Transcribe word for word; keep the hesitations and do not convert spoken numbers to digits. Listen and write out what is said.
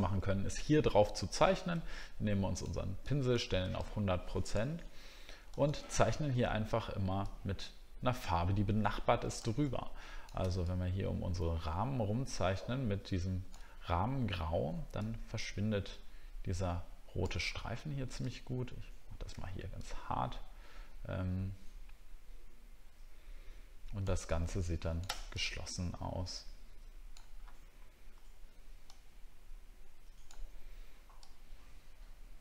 machen können, ist hier drauf zu zeichnen. Nehmen wir uns unseren Pinsel, stellen auf hundert Prozent und zeichnen hier einfach immer mit einer Farbe, die benachbart ist, drüber. Also wenn wir hier um unsere Rahmen rumzeichnen mit diesem Rahmengrau, dann verschwindet dieser rote Streifen hier ziemlich gut. Ich mache das mal hier ganz hart. Und das Ganze sieht dann geschlossen aus.